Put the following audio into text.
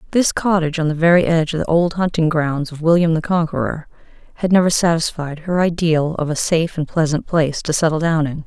This cottage on the very edge of the old hunting grounds of William the Conqueror had never satisfied her ideal of a safe and pleasant place to settle down in.